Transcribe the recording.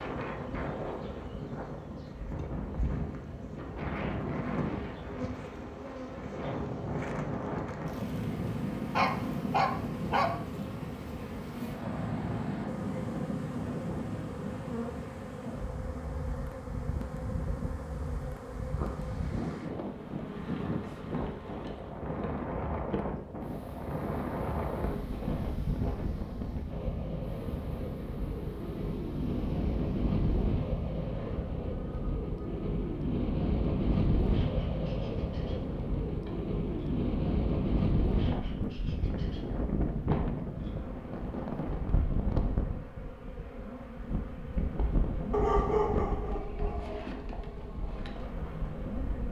(no speech)